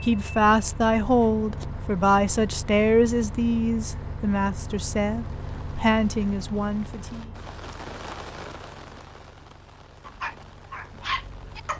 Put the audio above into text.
Keep fast thy hold, for by such stairs as these," the master said, panting as one fatigued.